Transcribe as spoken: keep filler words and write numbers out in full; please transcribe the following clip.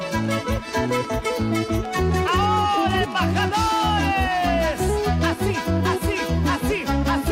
(no speech)